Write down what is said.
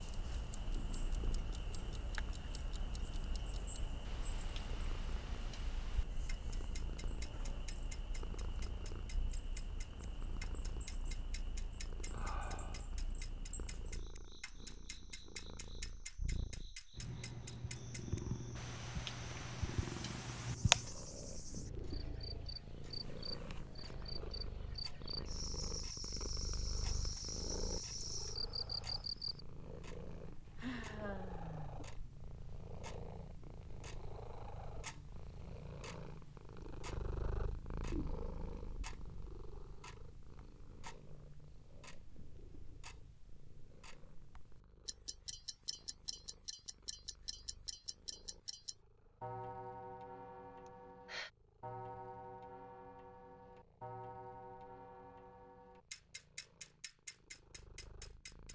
(no speech)